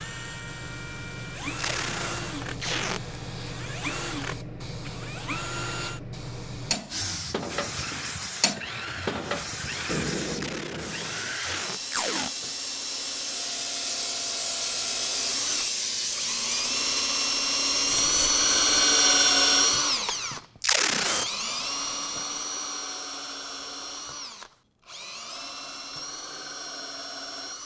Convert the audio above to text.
(no speech)